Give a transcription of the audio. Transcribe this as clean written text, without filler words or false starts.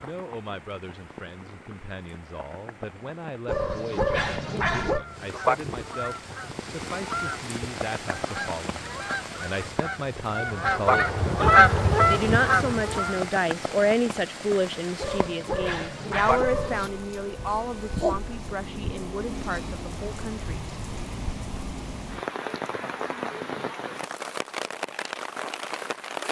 Know, O my brothers and friends and companions all, that when I left voyage I said in myself, suffice with me that hath befallen me, and I spent my time in solitude. They do not so much as know dice, or any such foolish and mischievous games. The hour is found in nearly all of the swampy, brushy, and wooded parts of the whole country.